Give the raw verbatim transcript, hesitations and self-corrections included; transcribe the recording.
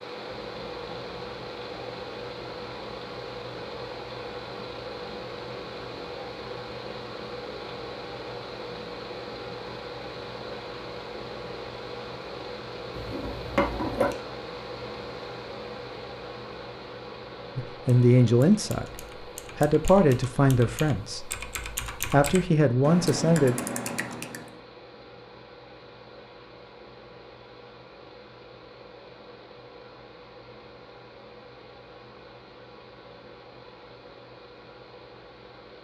And the angel inside had departed to find their friends, after he had once ascended